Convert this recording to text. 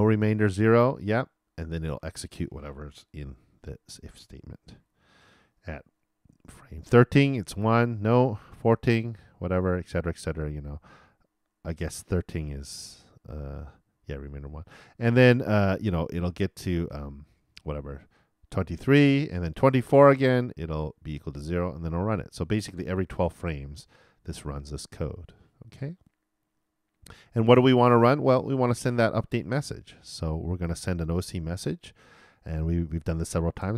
remainder 0. Yep. And then it'll execute whatever's in this if statement. At frame 13, it's 1. No. 14, whatever, etc., etc. You know, I guess 13 is remainder 1. And then you know, it'll get to whatever, 23, and then 24 again. It'll be equal to 0, and then it'll run it. So basically, every 12 frames, this runs this code. Okay. And what do we want to run? Well, we want to send that update message. So we're going to send an OC message, and we've done this several times.